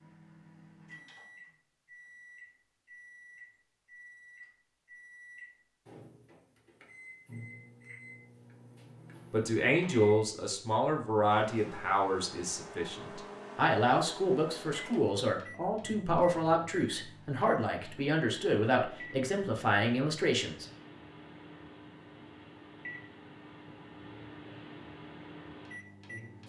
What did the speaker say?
But to angels, a smaller variety of powers is sufficient. I allow schoolbooks for schools are all too powerful, abstruse, and hard-like to be understood without exemplifying illustrations.